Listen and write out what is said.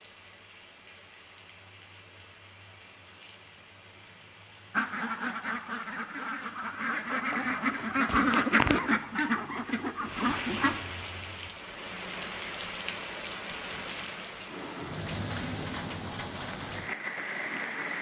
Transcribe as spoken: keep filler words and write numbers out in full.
(no speech)